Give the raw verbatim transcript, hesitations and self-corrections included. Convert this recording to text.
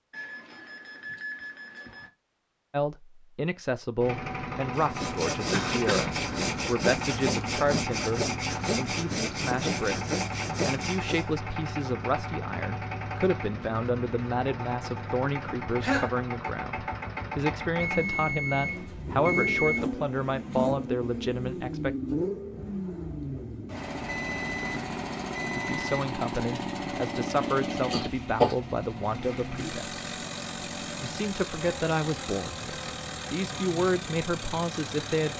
Wild, inaccessible, and rocky gorges of Sierra, where vestiges of charred timber, some pieces of smashed bricks, and a few shapeless pieces of rusty iron could have been found under the matted mass of thorny creepers covering the ground. His experience had taught him that, however short the plunder might fall of their legitimate expectations, be so incompetent as to suffer itself to be baffled by the want of a pretext. "You seem to forget that I was born here." These few words made her pause as if they had